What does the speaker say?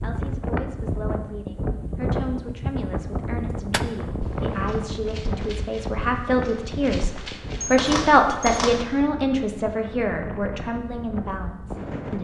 Elsie's voice was low and pleading. Her tones were tremulous with earnest entreaty. The eyes she looked into his face were half filled with tears, for she felt that the eternal interests of her hearer were trembling in the balance.